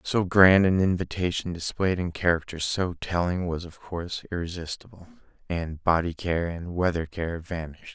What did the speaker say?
So grand an invitation displayed in characters so telling was of course irresistible, and body care and weather care vanished.